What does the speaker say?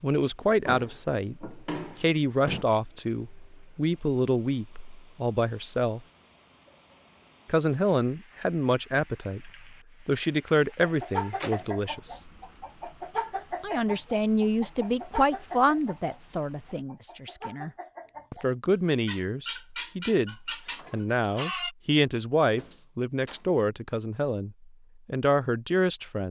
When it was quite out of sight, Katy rushed off to weep a little weep all by herself. Cousin Helen hadn't much appetite, though she declared everything was delicious. I understand you used to be quite fond of that sort of thing, Mr. Skinner. After a good many years, he did, and now he and his wife live next door to Cousin Helen, and are her dearest friends.